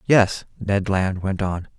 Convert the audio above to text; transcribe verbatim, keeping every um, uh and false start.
Yes, Ned Land went on.